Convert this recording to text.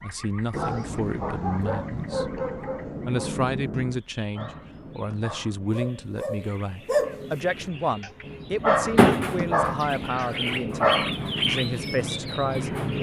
I see nothing for it but madness. Unless Friday brings a change, or unless she's willing to let me go back. Objection 1. It would seem that Quill is the higher power than the intellect. Using his fist cries,